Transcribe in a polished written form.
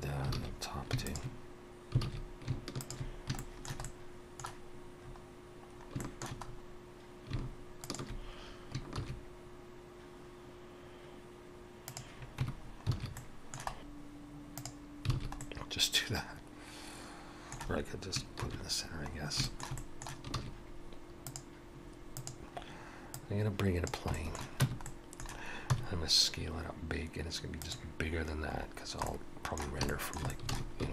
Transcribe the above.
down the top too. I'll just do that. Or I could just put it in the center, I guess. I'm going to bring in a plane. I'm going to scale it up big, and it's going to be just bigger than that because I'll probably render from like,